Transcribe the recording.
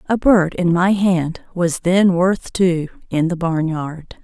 A bird in my hand was then worth 2 in the barnyard.